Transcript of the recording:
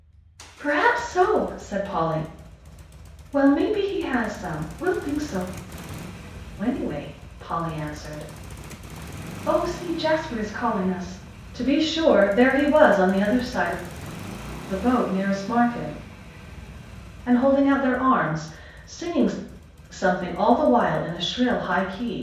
"Perhaps so," said Polly. "Well, maybe he has some. We'll think so." "Anyway," Polly answered. "Oh, see, Jasper is calling us." To be sure, there he was on the other side of the boat nearest Market, and holding out their arms, singing something all the while in a shrill, high key.